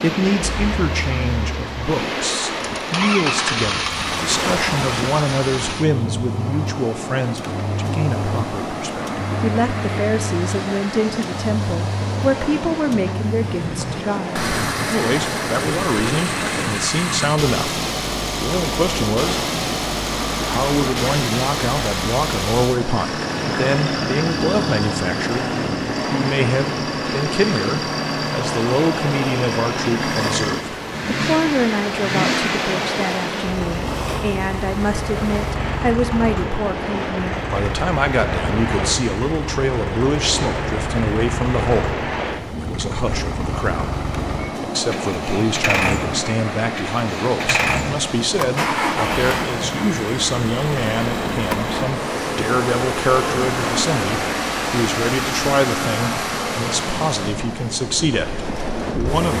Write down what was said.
It needs interchange of books, meals together, discussion of one another's whims with mutual friends to gain a proper perspective. We left the Pharisees and went into the temple, where people were making their gifts to God. Anyways, that was our reasoning, and it seemed sound enough. The only question was, how we were going to knock out that block of Norway Pine. Then, being a glove manufacturer, he may have been Kidder, as the low comedian of our troop observed. The coroner and I drove out to the bridge that afternoon, and I must admit, I was mighty poor company. By the time I got down, you could see a little trail of bluish smoke drifting away from the hole. There was a hush over the crowd, except for the police trying to make them stand back behind the ropes. It must be said that there is usually some young man at the end, some daredevil character of the vicinity, who is ready to try the thing, and is positive he can succeed at it. One of